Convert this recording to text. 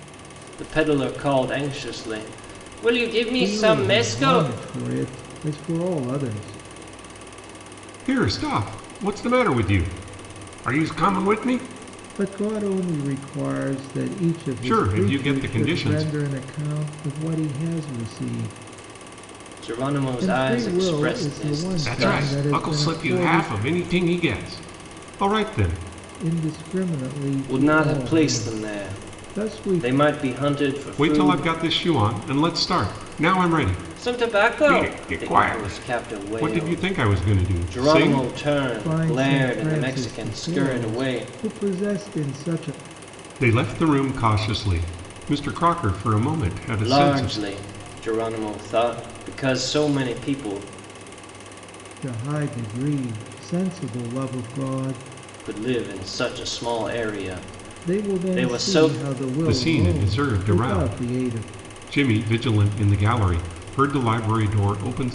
The peddler called anxiously. Will you give me some mezcal? For it. It's for all others. Here, stop. What's the matter with you? Are you coming with me? But God only requires that each of his creatures if you get the conditions. Render an account of what he has received. Geronimo's eyes expressed this. That's right. Uncle slip you half of anything he gets. All right then. Indiscriminately. Would not have placed them there. They might be hunted for food. Wait till I've got this shoe on, and let's start. Now I'm ready. Some tobacco. Peter, get quiet. What did you think I was going to do? Geronimo turned, glared, and the Mexican scurried away. Who possessed in such a... They left the room cautiously. Mr. Crocker, for a moment, had a sense of... Largely, Geronimo thought, because so many people... The high degree, sensible love of God... could live in such a small area. They will then see how the scene had deserved a round. Jimmy, vigilant in the gallery, heard the library door open